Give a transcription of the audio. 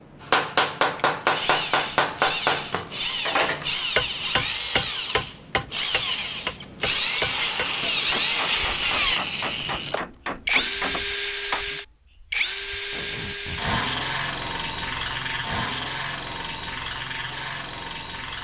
(no speech)